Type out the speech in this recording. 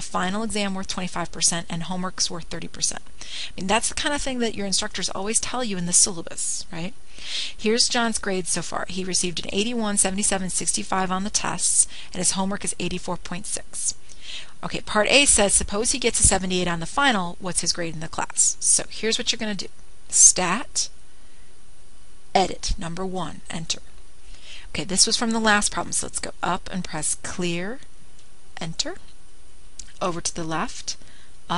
final exam worth 25% and homework's worth 30%. I mean, that's the kind of thing that your instructors always tell you in the syllabus, right? Here's John's grades so far. He received an 81, 77, 65 on the tests, and his homework is 84.6. Okay, part A says suppose he gets a 78 on the final, what's his grade in the class? So here's what you're going to do. Stat, edit, number 1, enter. Okay, this was from the last problem, so let's go up and press clear, enter. Over to the left,